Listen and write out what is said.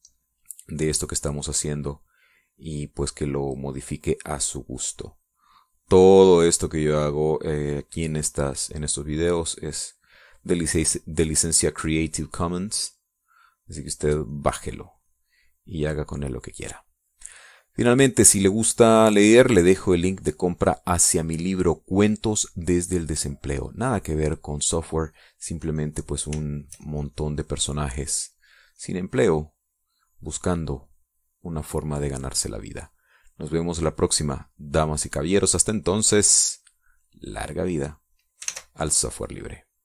de esto que estamos haciendo y pues que lo modifique a su gusto. Todo esto que yo hago aquí en estos videos es de licencia Creative Commons, así que usted bájelo y haga con él lo que quiera. Finalmente, si le gusta leer, le dejo el link de compra hacia mi libro Cuentos desde el desempleo. Nada que ver con software, simplemente pues un montón de personajes sin empleo buscando una forma de ganarse la vida. Nos vemos la próxima, damas y caballeros. Hasta entonces, larga vida al software libre.